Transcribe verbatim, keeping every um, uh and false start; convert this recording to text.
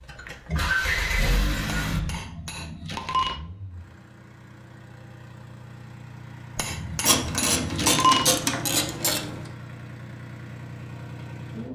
(no speech)